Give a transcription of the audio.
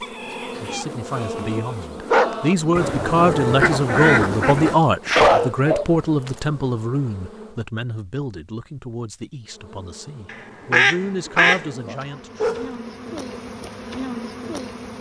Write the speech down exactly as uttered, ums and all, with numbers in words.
which signifieth beyond. These words be carved in letters of gold upon the arch of the great portal of the Temple of Rune that men have builded, looking towards the east upon the sea, where Rune is carved as a giant tree.